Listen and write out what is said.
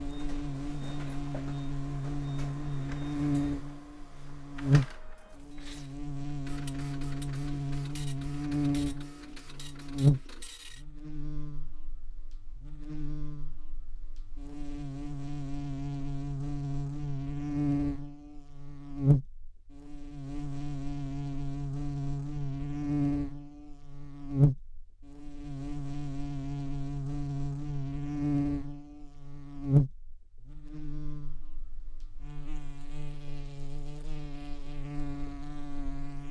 (no speech)